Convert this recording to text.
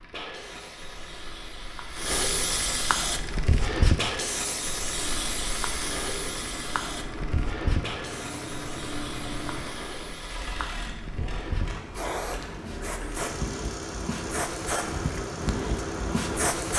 (no speech)